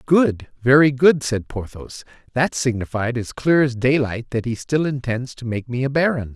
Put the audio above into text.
"Good, very good," said Porthos. "That signified as clear as daylight that he still intends to make me a baron."